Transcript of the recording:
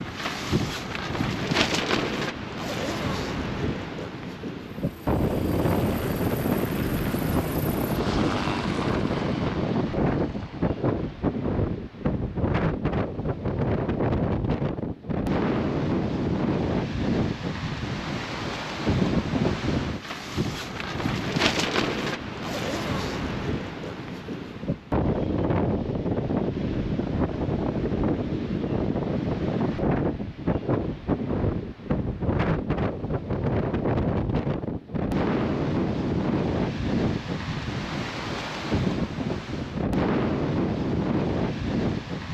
(no speech)